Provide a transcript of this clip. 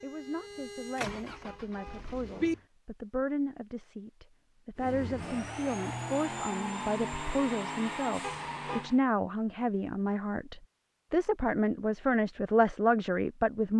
It was not his delay in accepting my proposal, but the burden of deceit, the fetters of concealment forced on me by the proposals themselves, which now hung heavy on my heart. This apartment was furnished with less luxury, but with